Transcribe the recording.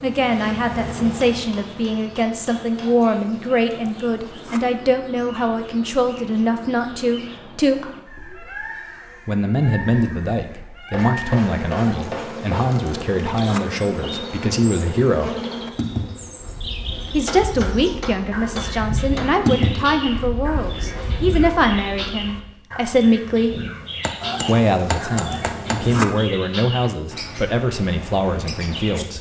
Again, I had that sensation of being against something warm and great and good, and I don't know how I controlled it enough not to... When the men had mended the dike, they marched home like an army, and Hans was carried high on their shoulders because he was a hero. He's just a week younger, Mrs. Johnson, and I wouldn't tie him for worlds, even if I married him, I said meekly. Way out of the town, he came to where there were no houses, but ever so many flowers and green fields.